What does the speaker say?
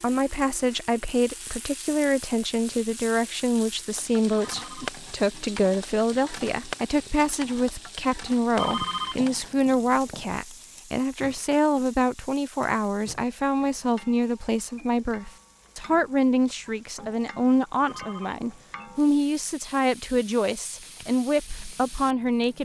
On my passage, I paid particular attention to the direction which the steamboats took to go to Philadelphia. I took passage with Captain Rowe in the schooner Wildcat, and after a sail of about 24 hours, I found myself near the place of my birth. Heart-rending shrieks of an old aunt of mine, whom he used to tie up to a joist and whip upon her naked